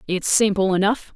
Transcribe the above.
It's simple enough.